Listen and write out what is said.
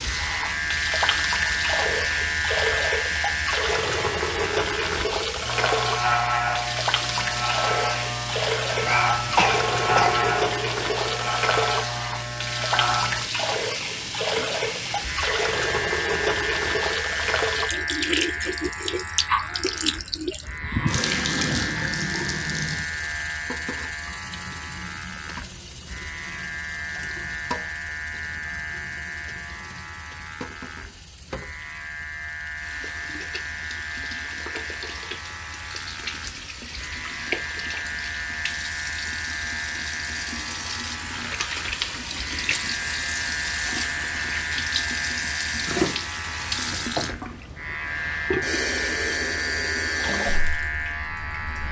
(no speech)